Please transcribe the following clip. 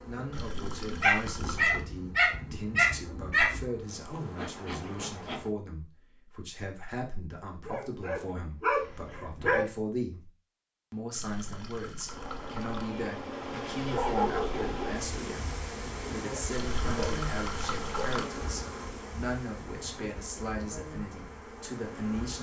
none of which advises that he intends to, but preferred his own rash resolution before them, which have happened unprofitably for him, but profitably for thee. More signs than words. Cannot be that the cuneiform alphabet of Assyria, with its 700 arrow-shaped characters, none of which bear the slightest affinity to the Phoenician